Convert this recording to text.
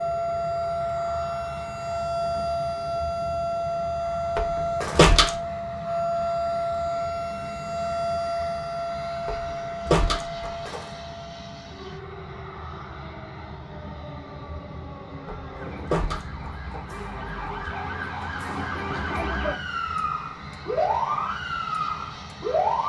(no speech)